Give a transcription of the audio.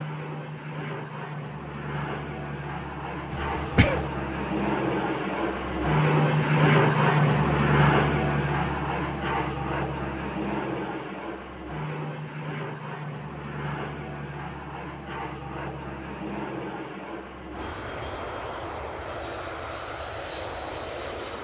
(no speech)